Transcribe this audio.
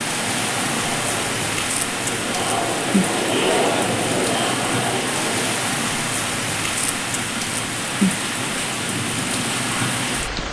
(no speech)